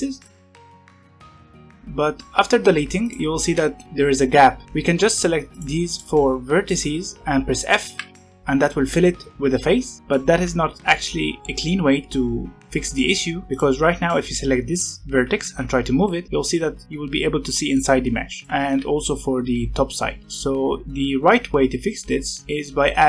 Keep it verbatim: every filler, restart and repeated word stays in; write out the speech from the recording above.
But after deleting, you will see that there is a gap. We can just select these four vertices and press F, and that will fill it with a face. But that is not actually a clean way to fix the issue, because right now if you select this vertex and try to move it, you'll see that you will be able to see inside the mesh, and also for the top side. So the right way to fix this is by adding